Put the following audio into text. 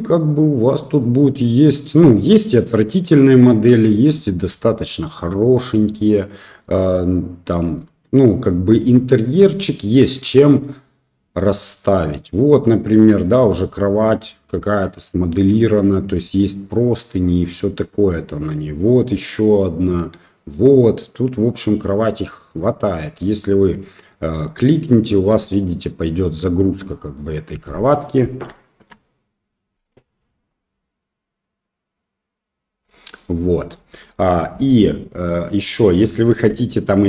как бы у вас тут будет есть, ну, есть и отвратительные модели, есть и достаточно хорошенькие, там, ну, как бы интерьерчик есть чем расставить. Вот, например, да, уже кровать какая-то смоделирована, то есть есть простыни и все такое там на ней. Вот еще одна. Вот, тут, в общем, кровати хватает. Если вы кликните, у вас, видите, пойдет загрузка как бы этой кроватки. Вот. И еще, если вы хотите там